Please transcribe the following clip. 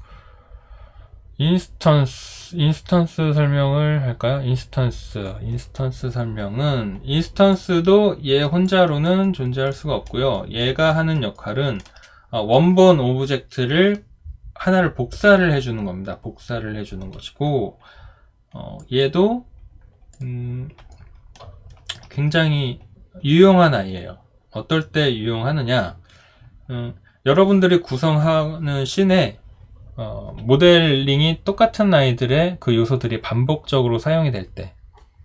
인스턴스 설명을 할까요? 인스턴스 설명은, 인스턴스도 얘 혼자로는 존재할 수가 없고요. 얘가 하는 역할은 원본 오브젝트를 하나를 복사를 해주는 겁니다. 복사를 해주는 것이고, 얘도 굉장히 유용한 아이예요. 어떨 때 유용하느냐, 여러분들이 구성하는 씬에 모델링이 똑같은 아이들의 그 요소들이 반복적으로 사용이 될 때,